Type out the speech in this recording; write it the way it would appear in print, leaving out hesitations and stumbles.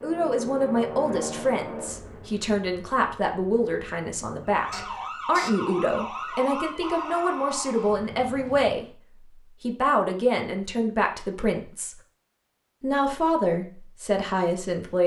Udo is one of my oldest friends. He turned and clapped that bewildered highness on the back. Aren't you, Udo? And I can think of no one more suitable in every way. He bowed again and turned back to the prince. Now, father, said Hyacinth